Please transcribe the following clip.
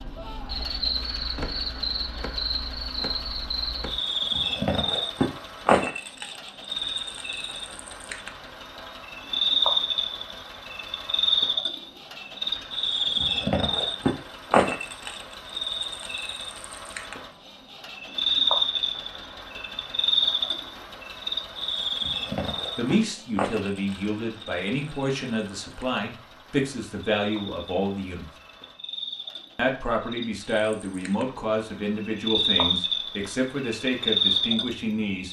The least utility yielded by any portion of the supply fixes the value of all the units. That property be styled the remote cause of individual things, except for the sake of distinguishing these